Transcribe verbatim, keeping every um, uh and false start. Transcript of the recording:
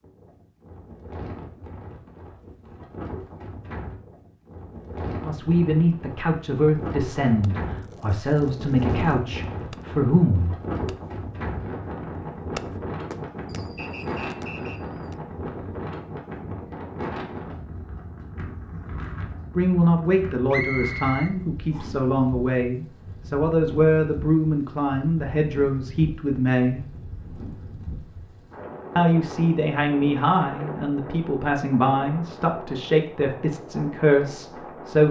Must we beneath the couch of earth descend, ourselves to make a couch for whom? Spring will not wait the loiterer's time, who keeps so long away, so others wear the broom and climb the hedgerows heaped with May. Now you see they hang me high, and the people passing by stop to shake their fists and curse, so